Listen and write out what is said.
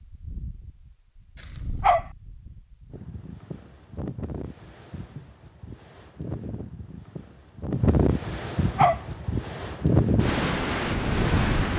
(no speech)